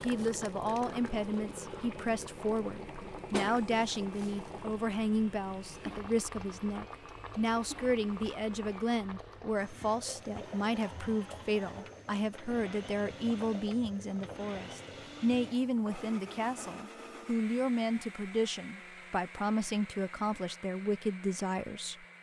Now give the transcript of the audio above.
Heedless of all impediments, he pressed forward, now dashing beneath overhanging boughs at the risk of his neck, now skirting the edge of a glen where a false step might have proved fatal. I have heard that there are evil beings in the forest, nay, even within the castle, who lure men to perdition by promising to accomplish their wicked desires.